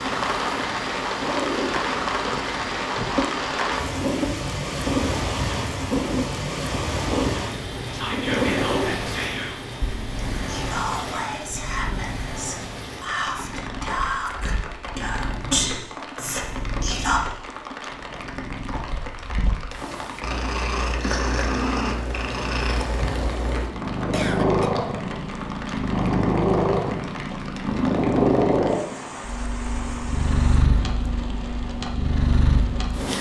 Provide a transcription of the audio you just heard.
(no speech)